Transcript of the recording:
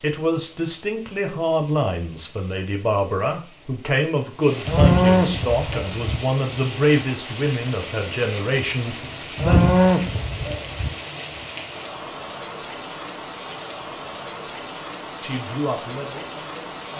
It was distinctly hard lines for Lady Barbara, who came of good Viking stock and was one of the bravest women of her generation, she drew up level.